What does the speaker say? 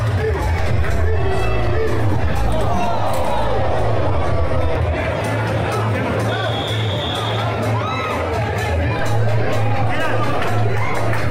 (no speech)